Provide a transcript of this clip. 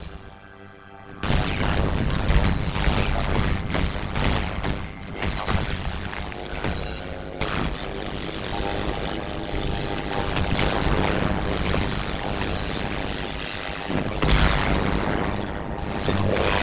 (no speech)